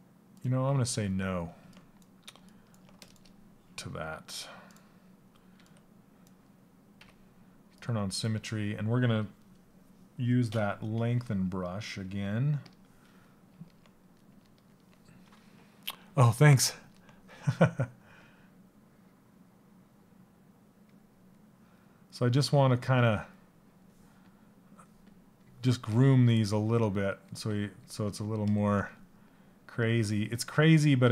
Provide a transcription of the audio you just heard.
You know, I'm going to say no to that. Turn on symmetry, and we're going to use that lengthen brush again. Oh, thanks. So I just want to kind of just groom these a little bit so it's a little more crazy. It's crazy, but